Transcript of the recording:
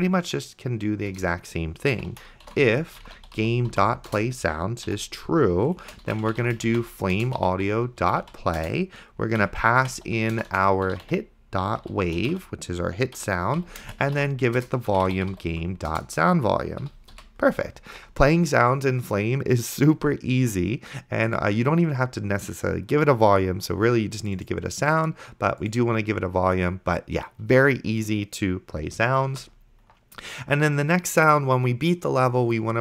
pretty much just can do the exact same thing. If game.playSounds is true, then we're going to do flameaudio.play. We're going to pass in our hit.wave, which is our hit sound, and then give it the volume game.soundVolume. Perfect. Playing sounds in Flame is super easy, and you don't even have to necessarily give it a volume, so really you just need to give it a sound, but we do want to give it a volume. But yeah, very easy to play sounds. And then the next sound, when we beat the level, we want to